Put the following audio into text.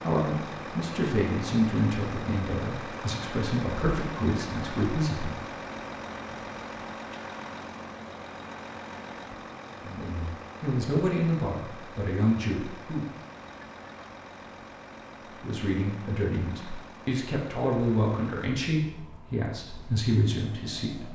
However, Mr. Fagin seemed to interpret the endeavor as expressing a perfect coincidence with his opinion. There was nobody in the bar but a young Jew who was reading a dirty newspaper. "She's kept tolerably well under, ain't she?" he asked, as he resumed his seat.